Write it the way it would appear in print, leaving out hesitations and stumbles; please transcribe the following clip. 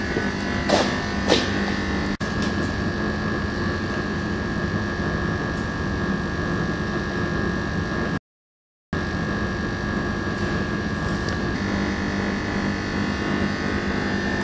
(no speech)